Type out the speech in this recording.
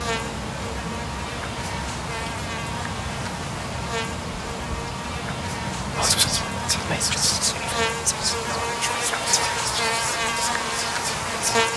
(no speech)